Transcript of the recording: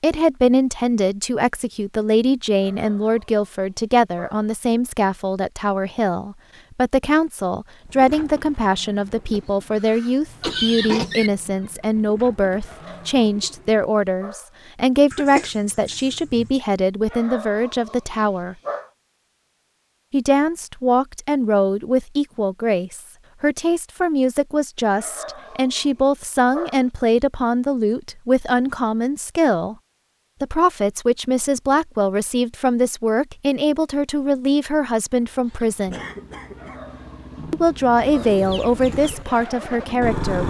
It had been intended to execute the Lady Jane and Lord Guilford together on the same scaffold at Tower Hill, but the council, dreading the compassion of the people for their youth, beauty, innocence, and noble birth, changed their orders, and gave directions that she should be beheaded within the verge of the tower. She danced, walked, and rode with equal grace. Her taste for music was just, and she both sung and played upon the lute with uncommon skill. The profits which Mrs. Blackwell received from this work enabled her to relieve her husband from prison. We will draw a veil over this part of her character